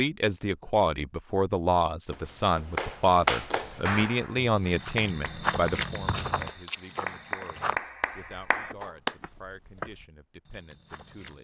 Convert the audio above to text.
complete as the equality before the laws of the Son with the Father, immediately on the attainment by the former of his legal majority, without regard to the prior condition of dependence and tutelage.